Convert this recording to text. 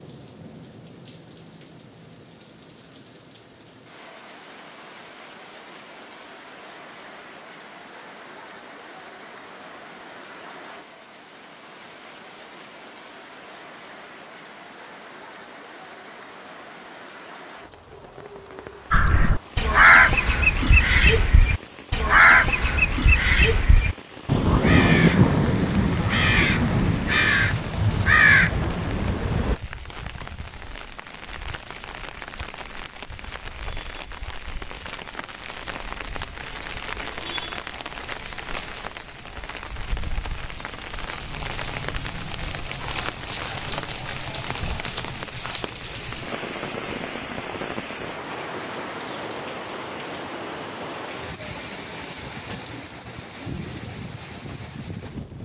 (no speech)